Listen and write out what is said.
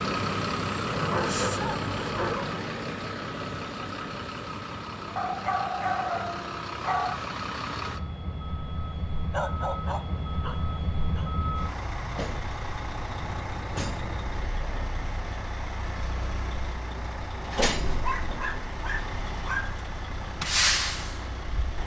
(no speech)